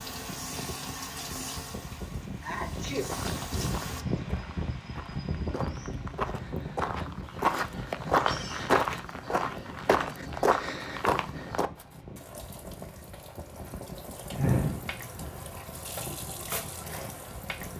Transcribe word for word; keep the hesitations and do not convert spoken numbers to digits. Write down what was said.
(no speech)